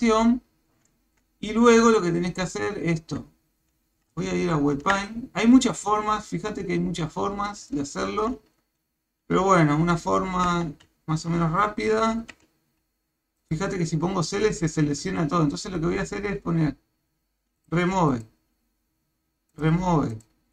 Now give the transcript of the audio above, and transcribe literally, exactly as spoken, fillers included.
acción. Y luego lo que tenés que hacer es esto. Voy a ir a Webpaint. Hay muchas formas, fíjate que hay muchas formas de hacerlo. Pero bueno, una forma más o menos rápida. Fíjate que si pongo Select se selecciona todo. Entonces lo que voy a hacer es poner Remove. Remove.